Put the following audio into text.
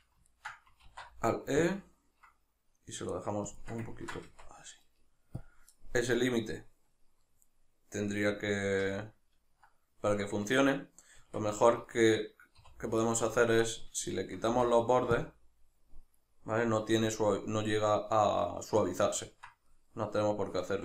al E y se lo dejamos un poquito así. Ese límite tendría que, para que funcione, lo mejor que podemos hacer es, si le quitamos los bordes, ¿vale? No llega a suavizarse. No tenemos por qué hacerlo.